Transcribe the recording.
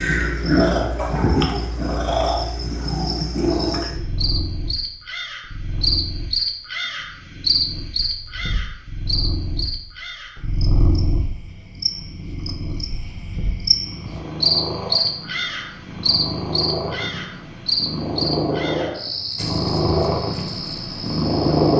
(no speech)